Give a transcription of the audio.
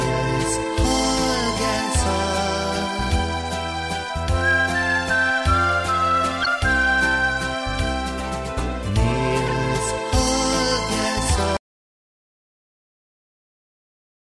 (no speech)